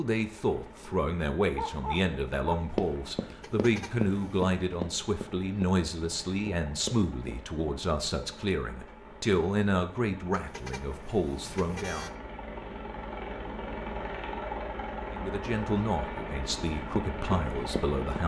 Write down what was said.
they thought, throwing their weight on the end of their long poles. The big canoe glided on swiftly, noiselessly, and smoothly towards Arsat's clearing, till in a great rattling of poles thrown down, with a gentle knock against the crooked piles below the house,